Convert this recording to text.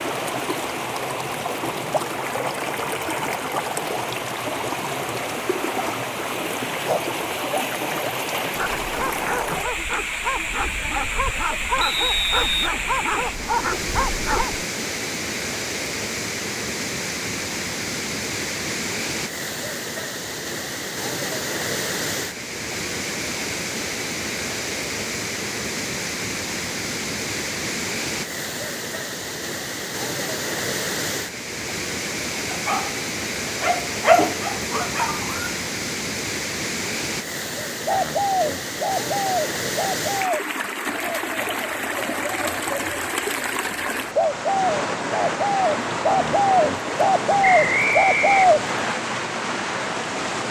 (no speech)